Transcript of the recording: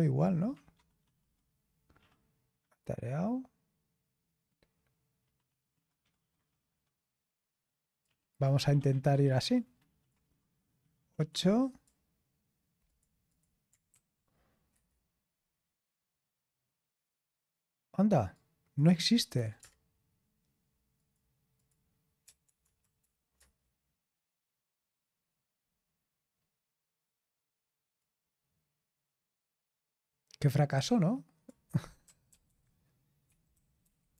igual, ¿no? Tareado. Vamos a intentar ir así. 8. Anda, no existe. Qué fracaso, ¿no?